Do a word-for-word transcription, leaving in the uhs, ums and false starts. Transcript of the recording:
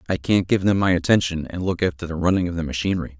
I can't give them my attention and look after the running of the machinery.